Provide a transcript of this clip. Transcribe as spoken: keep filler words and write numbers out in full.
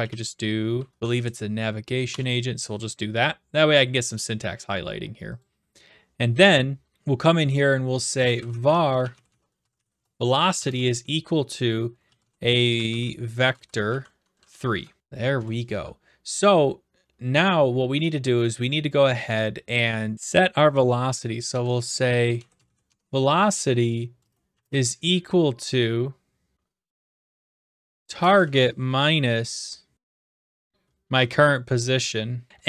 I could just do, I believe it's a navigation agent. So we'll just do that. That way I can get some syntax highlighting here. And then we'll come in here and we'll say var velocity is equal to a vector three. There we go. So now what we need to do is we need to go ahead and set our velocity. So we'll say velocity is equal to target minus my current position.